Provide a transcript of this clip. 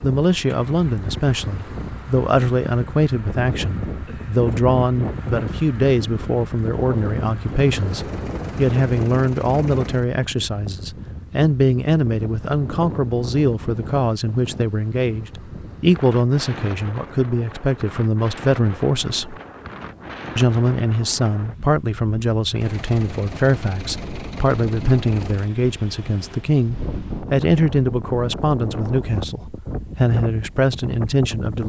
The militia of London especially, though utterly unacquainted with action, though drawn but a few days before from their ordinary occupations, yet having learned all military exercises, and being animated with unconquerable zeal for the cause in which they were engaged, equalled on this occasion what could be expected from the most veteran forces. The gentleman and his son, partly from a jealousy entertained of Lord Fairfax, partly repenting of their engagements against the king, had entered into a correspondence with Newcastle, and had expressed an intention of